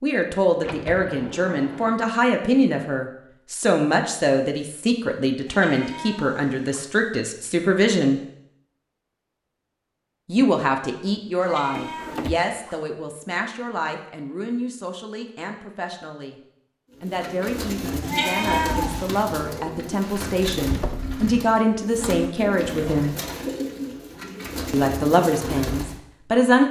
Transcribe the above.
We are told that the arrogant German formed a high opinion of her, so much so that he secretly determined to keep her under the strictest supervision. You will have to eat your lie. Yes, though it will smash your life and ruin you socially and professionally. And that very evening, he ran up against the lover at the Temple station, and he got into the same carriage with him. He left the lover's pangs, but his